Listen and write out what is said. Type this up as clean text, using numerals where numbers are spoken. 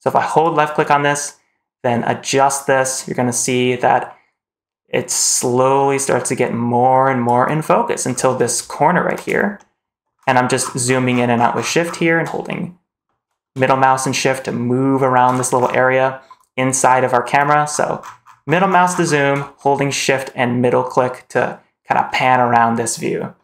So if I hold left click on this, then adjust this, you're going to see that it slowly starts to get more and more in focus until this corner right here. And I'm just zooming in and out with shift here and holding middle mouse and shift to move around this little area inside of our camera. So middle mouse to zoom, holding shift and middle click to kind of pan around this view.